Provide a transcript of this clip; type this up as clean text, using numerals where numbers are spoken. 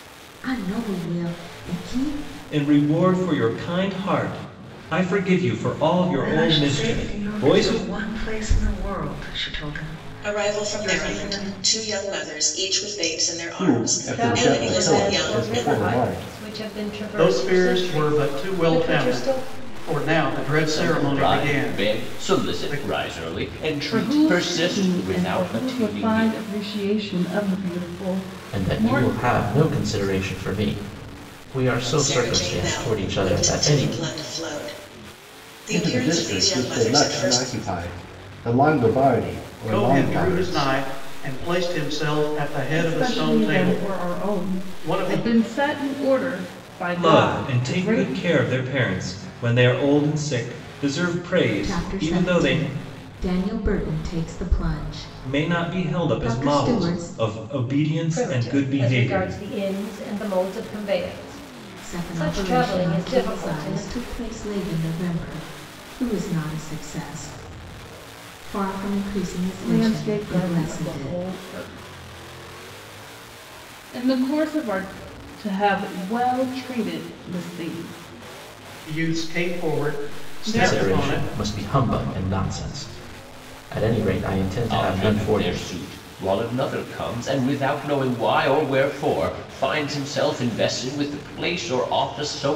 I know we will. And Keith? In reward for your kind heart, I forgive you for all your old mischief. Boys who... one place in the world, she told him. Arrival from Maryland. 2 young mothers, each with babes in their arms. And Elizabeth Young. Those fears were but too well founded. For now the dread ceremony began. Beg, solicit, rise early, entreat, persist without attaining me. Appreciation of the beautiful. And that you will have no consideration for me. We are so circumstanced toward each other that any... The appearance of these young mothers occupied the Longobardi, or Cohen drew his knife and placed himself at the head of the stone table. For our own, one of had been set in order by God. Love and take good care of their parents when they are old and sick, deserve praise, even though they... Daniel Burton takes the plunge. May not be held up as models of obedience and good behavior. As regards the inns and the modes of conveyance. Such traveling is difficult and took place late in November. It was not a success. Far from increasing his landscape, it lessened it. In the course of our to have well treated the sea. The youths came forward. Consideration must be humbug and nonsense. At any rate, I intend to have none for their suit, while another comes, and without knowing why or wherefore, finds himself invested with the place or office so